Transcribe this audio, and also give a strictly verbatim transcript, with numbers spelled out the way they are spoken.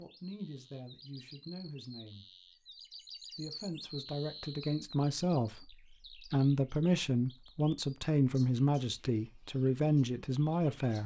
What need is there that you should know his name? The offence was directed against myself, and the permission, once obtained from his Majesty, to revenge it is my affair.